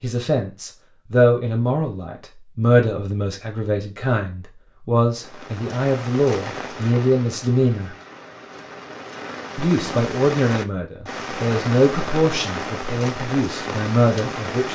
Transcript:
His offence, though in a moral light murder of the most aggravated kind, was, in the eye of the law, merely a misdemeanour. Produce by ordinary murder bears no proportion to the pain produced by murder of which